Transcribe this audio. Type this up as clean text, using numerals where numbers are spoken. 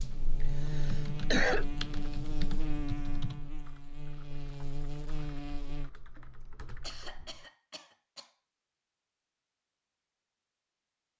(no speech)